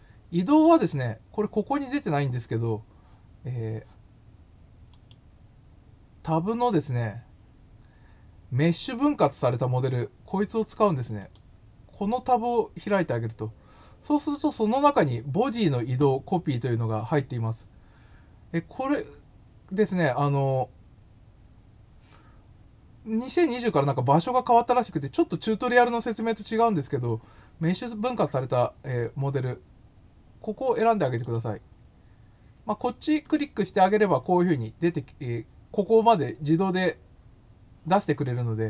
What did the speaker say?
移動はですね、ここに出てないんですけど、タブのですね、メッシュ分割されたモデル、こいつを使うんですね。このタブを開いてあげると。そうすると、その中にボディの移動、コピーというのが入っています。これですね、2020からなんか場所が変わったらしくて、ちょっとチュートリアルの説明と違うんですけど、メッシュ分割された、モデル、ここを選んであげてください。こっちクリックしてあげれば、こういうふうに出て、ここまで自動で出してくれるので、